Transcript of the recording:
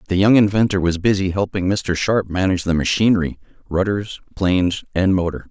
The young inventor was busy helping Mr. Sharp manage the machinery, rudders, planes, and motor.